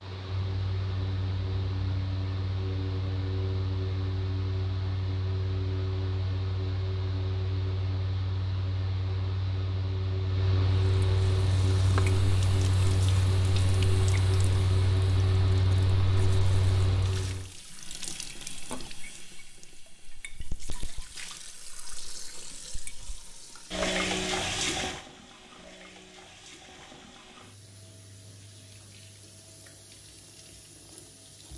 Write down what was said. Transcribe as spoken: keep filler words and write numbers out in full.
(no speech)